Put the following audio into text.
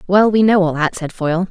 "Well, we know all that," said Foyle.